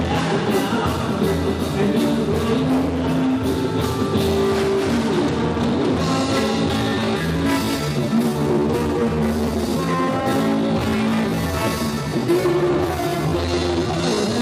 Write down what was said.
(no speech)